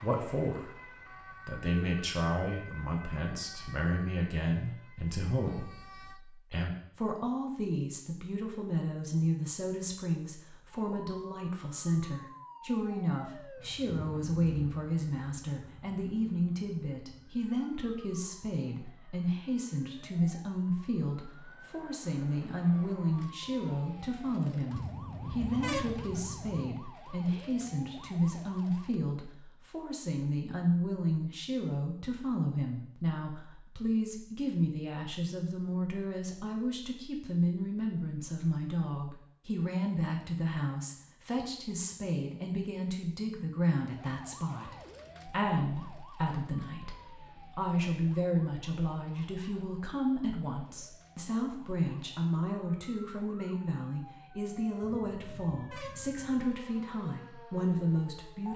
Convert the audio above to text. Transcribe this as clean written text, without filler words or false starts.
What for? That they may try a month hence to marry me again, and to whom? And for all these, the beautiful meadows near the Soda Springs form a delightful center. Sure enough, Shiro was waiting for his master and the evening tidbit. He then took his spade and hastened to his own field, forcing the unwilling Shiro to follow him. Now, please give me the ashes of the mortar, as I wish to keep them in remembrance of my dog. He ran back to the house, fetched his spade, and began to dig the ground at that spot. "And," added the knight, "I shall be very much obliged if you will come at once." South Branch, a mile or two from the main valley, is the Illilouette Fall, 600 feet high, one of the most beautiful